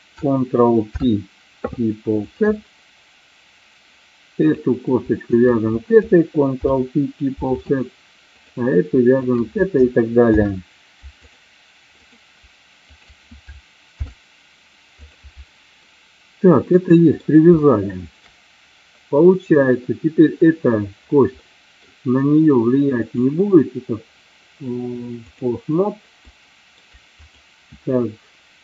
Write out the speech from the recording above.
Ctrl-P и People-Set. Эту косточку вяжем к этой, Ctrl-P, People-Set. А эту вяжем к этой и так далее. Так, это есть, привязали. Получается, теперь эта кость, на нее влиять не будет. Это постмод. Так,